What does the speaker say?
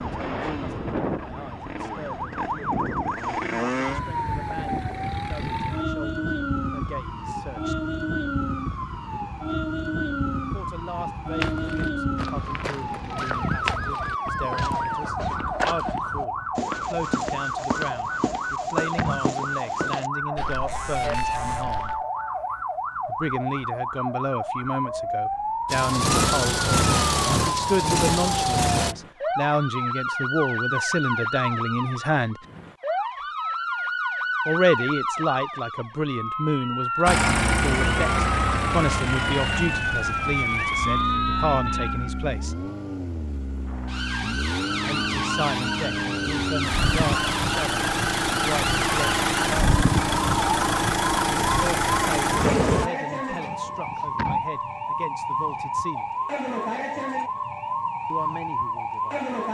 Floated down to the ground, with flailing arms and legs landing in the dark ferns unharmed. The brigand leader had gone below a few moments ago, down into the hole. He stood with a nonchalant face, lounging against the wall with a cylinder dangling in his hand. Already its light, like a brilliant moon, was brightening the forward decks. Coniston would be off duty presently, Anita said, Hahn taking his place. Empty, silent deck. Dark and white and impelling struck over my head against the vaulted ceiling. There are many who will give up.